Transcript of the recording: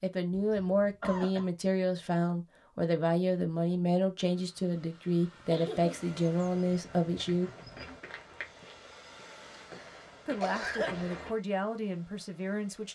If a new and more convenient material is found, or the value of the money metal changes to a degree that affects the generalness of its use. Elastic and with a cordiality and perseverance which